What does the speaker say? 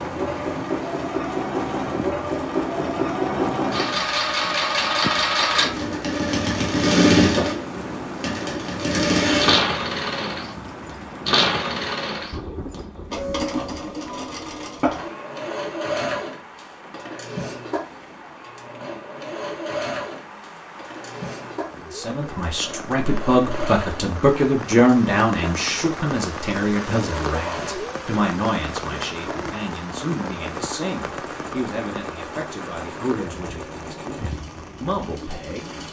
7th, my striped bug put like a tubercular germ down and shook him as a terrier does a rat. To my annoyance, my shade companion soon began to sing. He was evidently affected by the odors which we placed with him. Mumble Peg,